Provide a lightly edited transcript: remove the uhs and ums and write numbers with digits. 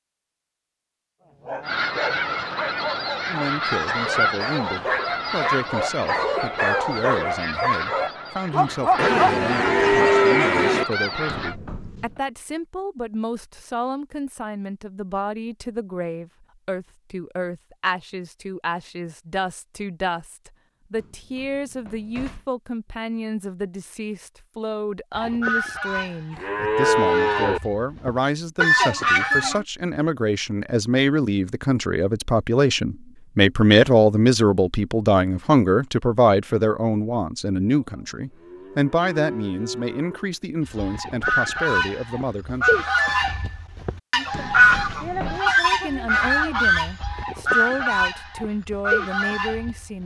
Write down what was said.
Men killed and several wounded, while Drake himself, hit by 2 arrows on the head, found himself for their perfidy. At that simple but most solemn consignment of the body to the grave, earth to earth, ashes to ashes, dust to dust, the tears of the youthful companions of the deceased flowed unrestrained. At this moment, therefore, arises the necessity for such an emigration as may relieve the country of its population, may permit all the miserable people dying of hunger to provide for their own wants in a new country, and by that means may increase the influence and prosperity of the mother country. Taking an early dinner, strolled out to enjoy the neighboring scenery.